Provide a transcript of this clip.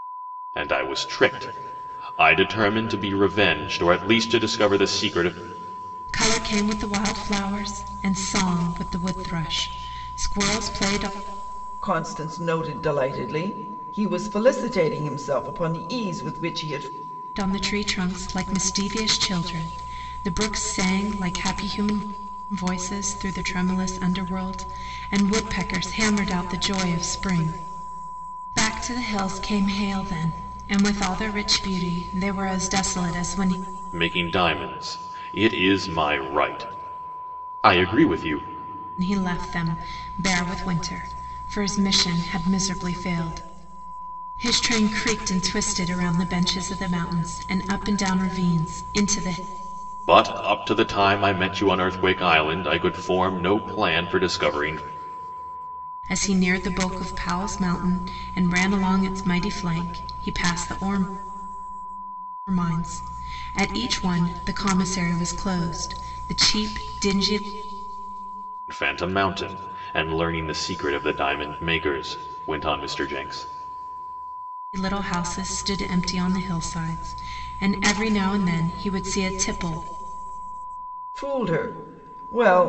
And I was tricked. I determined to be revenged, or at least to discover the secret of... Color came with the wildflowers, and song with the wood thrush. Squirrels played up... Constance noted delightedly. He was felicitating himself upon the ease with which he had... on the tree trunks like mischievous children. The brooks sang like happy human voices through the tremulous underworld, and woodpeckers hammered out the joy of spring. Back to the hills came Hale then, and with all their rich beauty, they were as desolate as when he... Making diamonds. It is my right. I agree with you. He left them, bare with winter, for his mission had miserably failed. His train creaked and twisted around the benches of the mountains, and up and down ravines, into the... But up to the time I met you on Earthquake Island, I could form no plan for discovering... As he neared the bulk of Powell's Mountain and ran along its mighty flank, he passed the ore mines. At each one, the commissary was closed. The cheap, dingy... Phantom Mountain, and learning the secret of the diamond makers, went on Mr. Jenks. Little houses stood empty on the hillsides, and every now and then he would see a tipple. Fooled her. Well,